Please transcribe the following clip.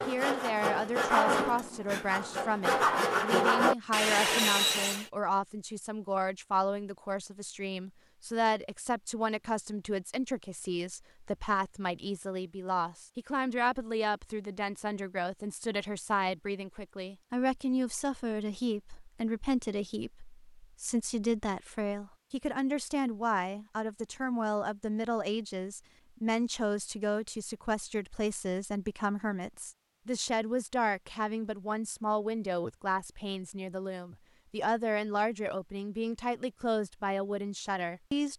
Here and there, other trails crossed it or branched from it, leading higher up the mountain or off into some gorge following the course of a stream, so that, except to one accustomed to its intricacies, the path might easily be lost. He climbed rapidly up through the dense undergrowth and stood at her side, breathing quickly. "I reckon you have suffered a heap, and repented a heap, since you did that, Frail." He could understand why, out of the turmoil of the Middle Ages, men chose to go to sequestered places and become hermits. The shed was dark, having but one small window with glass panes near the loom, the other and larger opening being tightly closed by a wooden shutter. "Please